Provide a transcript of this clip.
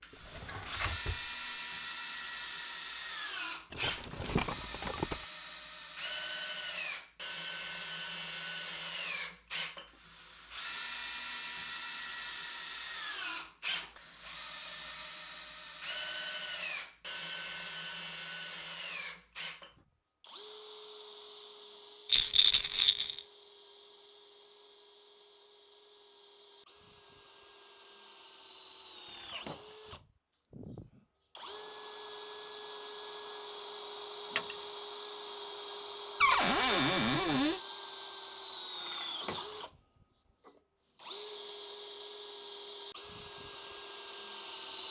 (no speech)